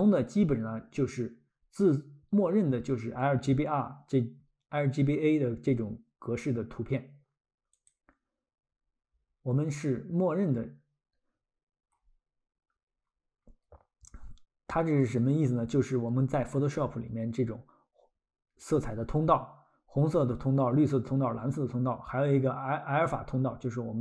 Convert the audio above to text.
呢基本上就是默认的就是 RGBA 的这种格式的图片，我们是默认的。它这是什么意思呢？就是我们在 Photoshop 里面这种色彩的通道，红色的通道、绿色的通道、蓝色的通道，还有一个阿尔法通道，就是我们